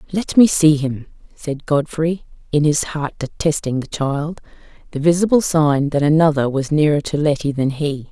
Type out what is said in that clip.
"Let me see him," said Godfrey, in his heart detesting the child, the visible sign that another was nearer to Letty than he.